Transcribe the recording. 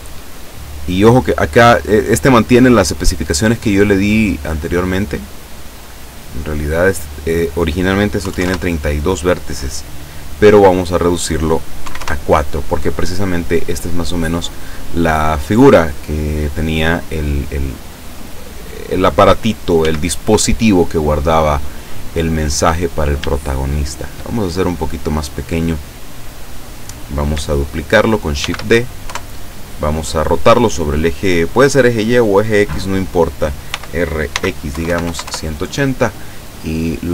Y ojo que acá mantiene las especificaciones que yo le di anteriormente. En realidad originalmente eso tiene 32 vértices, pero vamos a reducirlo a 4 porque precisamente esta es más o menos la figura que tenía el aparatito, el dispositivo que guardaba el mensaje para el protagonista. Vamos a hacer un poquito más pequeño. Vamos a duplicarlo con Shift D. Vamos a rotarlo sobre el eje, puede ser eje Y o eje X, no importa. RX, digamos 180, y